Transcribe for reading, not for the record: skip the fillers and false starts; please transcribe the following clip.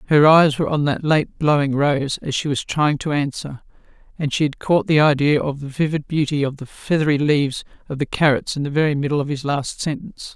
Her eyes were on that late blowing rose as she was trying to answer, and she had caught the idea of the vivid beauty of the feathery leaves of the carrots in the very middle of his last sentence.